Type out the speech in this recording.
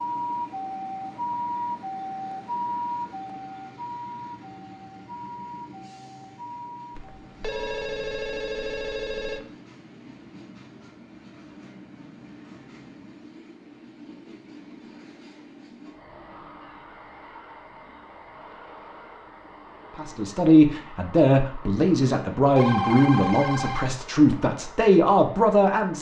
Past the study, and there blazes at the bride and groom the long suppressed truth that they are brother and